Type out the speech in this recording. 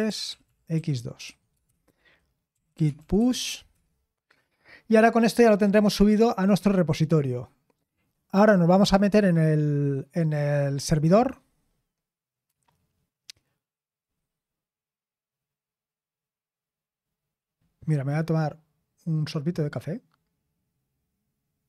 x2. Git push. Y ahora con esto ya lo tendremos subido a nuestro repositorio. Ahora nos vamos a meter en el servidor. Mira, me voy a tomar un sorbito de café.